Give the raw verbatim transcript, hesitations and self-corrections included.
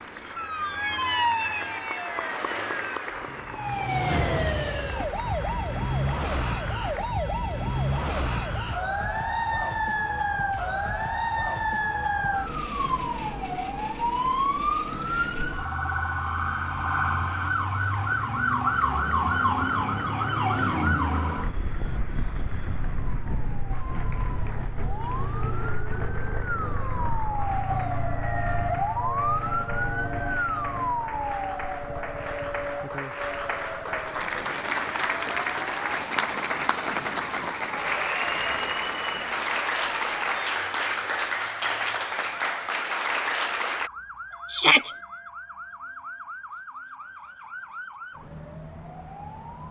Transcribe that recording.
Shit!